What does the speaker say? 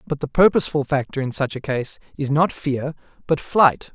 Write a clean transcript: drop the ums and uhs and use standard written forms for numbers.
But the purposeful factor in such a case is not fear, but flight